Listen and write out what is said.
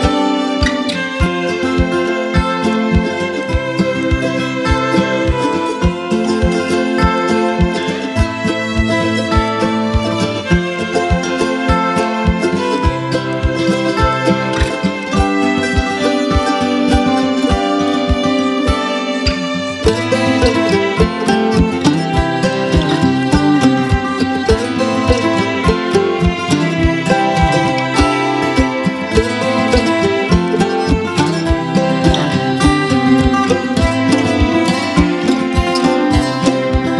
(no speech)